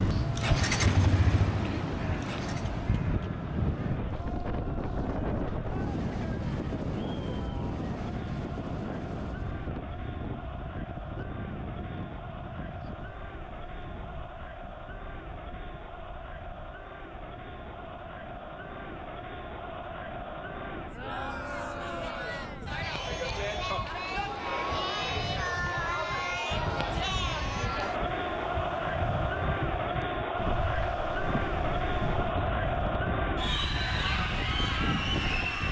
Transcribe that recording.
(no speech)